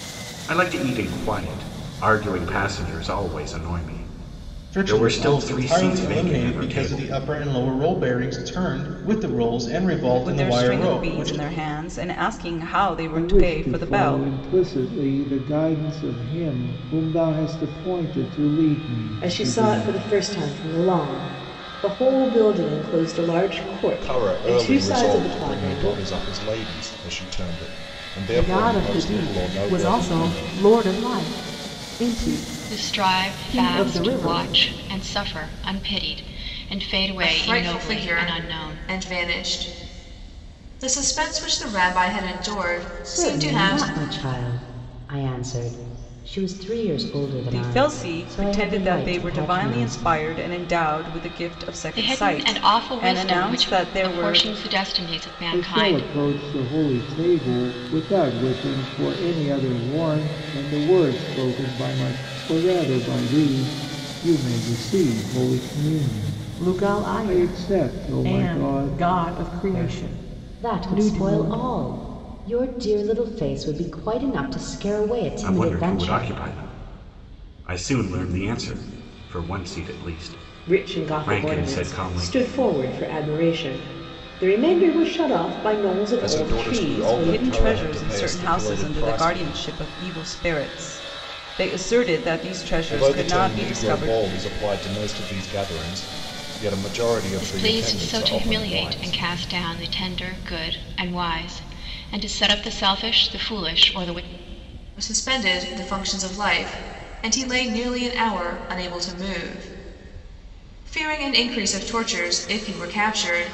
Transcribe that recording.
I like to eat in quiet. Arguing passengers always annoy me. There were still 3 seats vacant because of the upper and lower roll bearings turned with the rolls and revolved in the wire rope. With their string of beads in their hands and asking how they were to pay for the bell. Implicitly the guidance of him whom thou hast appointed to lead me. As she saw it for the first time from along, the whole building enclosed a large court, and 2 sides of the quadrangle. His ladies, as she termed it, and the god of Hadith was also Lord of Life. Who strive, fast, watch, and suffer unpitied, and fade away ignobly and unknown. And vanished. The suspense which the rabbi had endured seemed to have... Not my child, I answered. She was 3 years older than I. The Felsi pretended that they were divinely inspired and endowed with the gift of second sight, and awful wisdom announced that there were the destinies of mankind. They still approached the holy table without wishing for any other warrant than the words spoken by my, or rather by thee, you may receive Holy Communion. Lugal I accept, O my God, God of creation. That would spoil all. Your dear little face would be quite enough to scare away a timid adventure. I wondered who would occupy them. I soon learned the answer, for 1 seat at least. Rich and Gothic ornaments stood forward for admiration. The remainder was shut off by knolls of old trees with hidden treasures in certain houses under the guardianship of evil spirits. They asserted that these treasures could not be discovered. Although the term Negro Ball is applied to most of these gatherings, yet a majority of the pleased so to humiliate and cast down the tender, good, and wise, and to set up the selfish, the foolish, or the wicked. Suspended the functions of life, and he lay nearly an hour unable to move. Fearing an increase of tortures if he were captured,